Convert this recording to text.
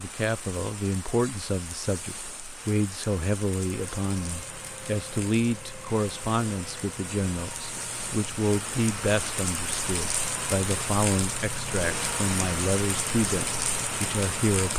the capital, the importance of the subject weighed so heavily upon them as to lead to correspondence with the generals, which will be best understood by the following extracts from my letters to them, which are here